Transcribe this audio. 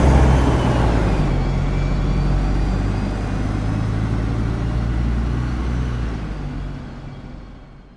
(no speech)